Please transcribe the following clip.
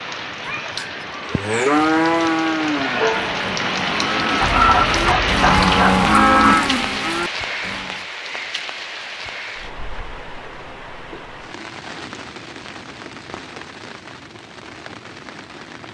(no speech)